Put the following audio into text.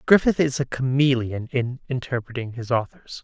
Griffith is a chameleon in interpreting his authors.